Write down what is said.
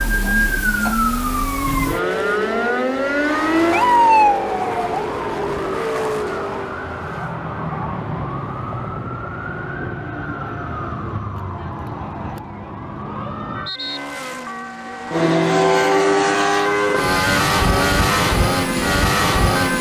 (no speech)